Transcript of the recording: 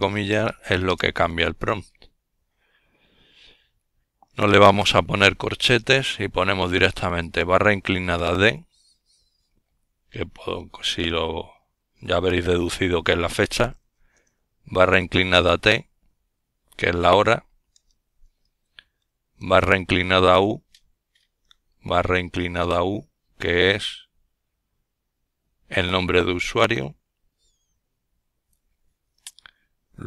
comillas es lo que cambia el prompt. No le vamos a poner corchetes y ponemos directamente barra inclinada D, que si ya habréis deducido que es la fecha, barra inclinada T, que es la hora, barra inclinada U, que es el nombre de usuario,